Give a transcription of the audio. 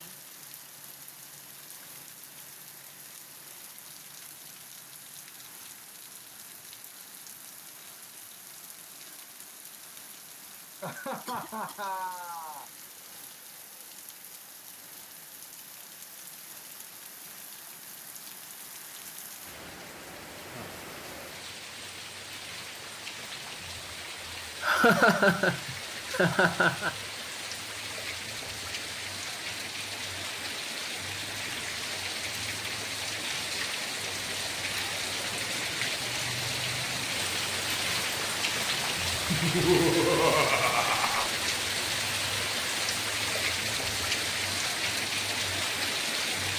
(no speech)